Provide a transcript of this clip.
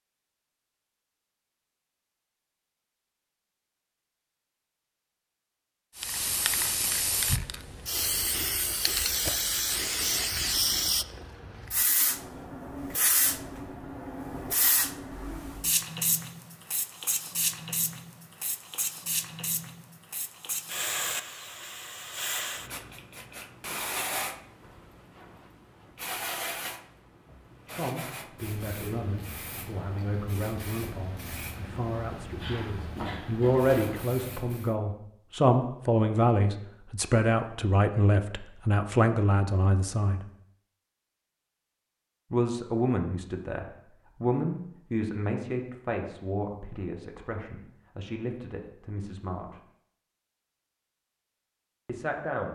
Tom, being better runners, or having open round to Rupol, and far outstrip the others, and were already close upon the goal. Some, following valleys, had spread out to right and left, and outflanked the lads on either side. It was a woman who stood there, a woman whose emaciated face wore a piteous expression as she lifted it to Mrs. March. He sat down